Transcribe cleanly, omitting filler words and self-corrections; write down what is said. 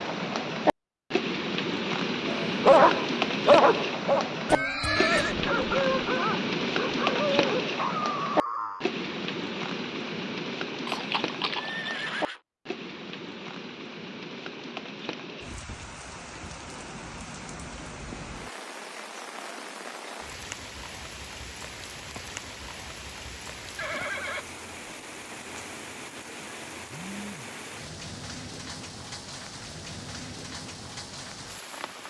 (no speech)